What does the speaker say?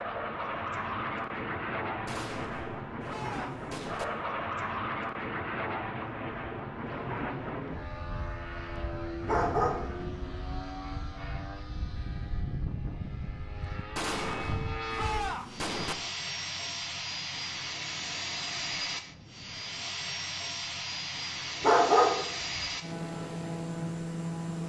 (no speech)